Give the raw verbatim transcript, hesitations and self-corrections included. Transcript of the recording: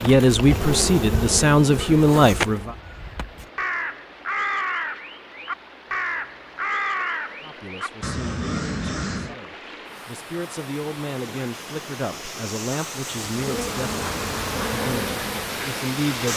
Yet as we proceeded, the sounds of human life revived. The spirits of the old man again flickered up as a lamp which is near its death. If indeed the